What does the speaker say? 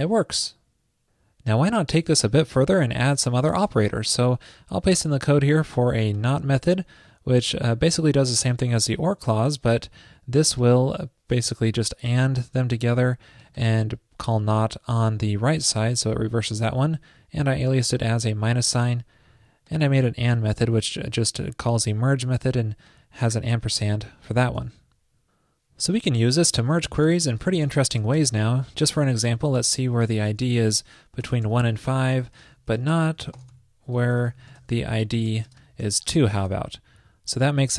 It works. Now why not take this a bit further and add some other operators? So I'll paste in the code here for a not method, which basically does the same thing as the or clause, but this will basically just and them together and call not on the right side, so it reverses that one. And I aliased it as a minus sign, and I made an and method, which just calls the merge method and has an ampersand for that one. So we can use this to merge queries in pretty interesting ways now. Just for an example, let's see where the ID is between 1 and 5, but not where the ID is 2, how about? So that makes